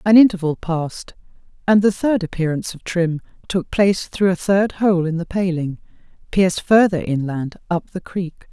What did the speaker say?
An interval passed, and the third appearance of Trim took place through a third hole in the paling, pierced further inland up the creek.